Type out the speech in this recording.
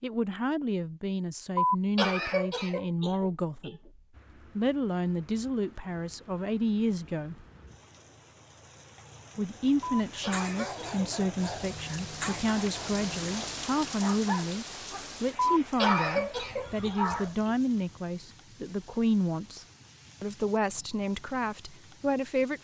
It would hardly have been a safe noonday plaything in moral Gotham, let alone the dissolute Paris of 80 years ago. With infinite shyness and circumspection, the Countess gradually, half unwillingly, lets him find out that it is the diamond necklace that the Queen wants. Out of the West named Kraft, who had a favourite